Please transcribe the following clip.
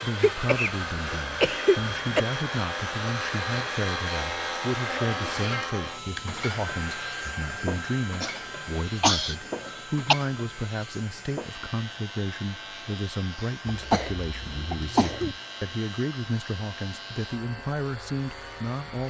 It had probably been done, and she doubted not that the one she had ferreted out would have shared the same fate if Mr. Hawkins had not been a dreamer, void of method, whose mind was perhaps in a state of conflagration over some bright new speculation he received from it. That he agreed with Mr. Hawkins that the inquirer seemed not all